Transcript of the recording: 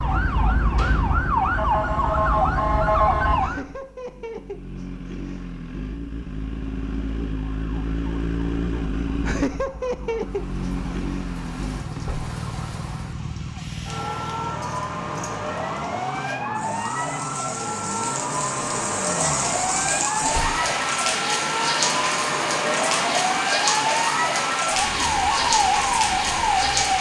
(no speech)